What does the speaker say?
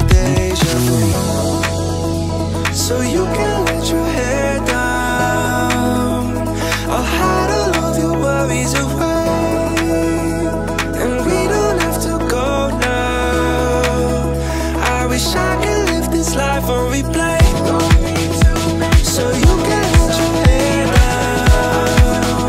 deja vu. So you can let your hair down, I'll hide all of your worries away, and we don't have to go now. I wish I could live this life on replay. So you can let your hair down,